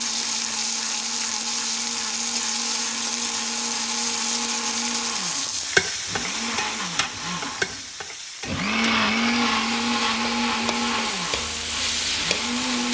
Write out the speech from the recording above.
(no speech)